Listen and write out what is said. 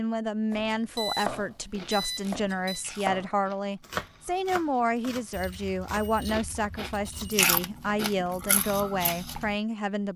With a manful effort to be just and generous, he added heartily, "Say no more, he deserved you. I want no sacrifice to duty. I yield and go away, praying heaven to